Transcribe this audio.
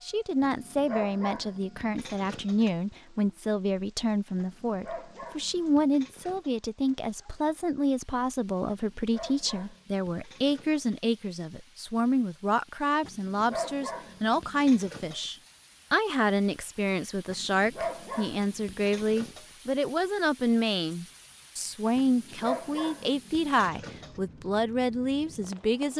She did not say very much of the occurrence that afternoon when Sylvia returned from the fort, for she wanted Sylvia to think as pleasantly as possible of her pretty teacher. There were acres and acres of it, swarming with rock crabs and lobsters and all kinds of fish. I had an experience with a shark, he answered gravely, but it wasn't up in Maine. Swaying kelpweed 8 feet high, with blood-red leaves as big as a